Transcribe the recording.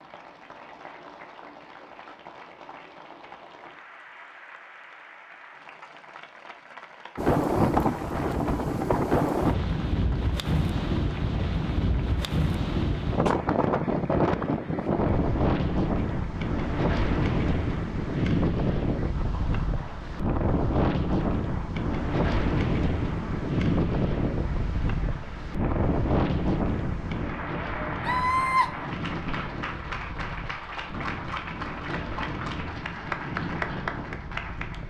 (no speech)